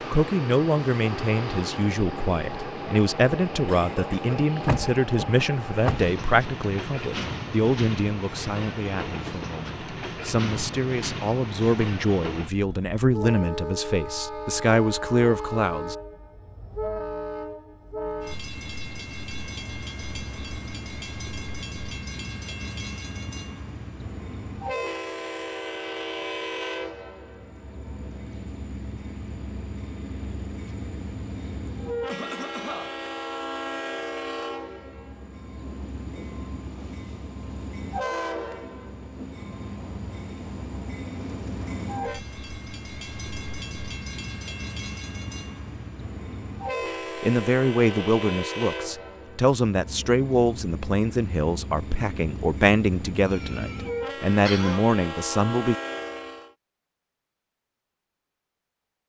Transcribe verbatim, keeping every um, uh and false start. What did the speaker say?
Koki no longer maintained his usual quiet, and it was evident to Rod that the Indian considered his mission for that day practically accomplished. The old Indian looked silently at me for a moment. Some mysterious, all-absorbing joy revealed in every lineament of his face. The sky was clear of clouds. In the very way the wilderness looks, tells him that stray wolves in the plains and hills are packing or banding together tonight, and that in the morning the sun will be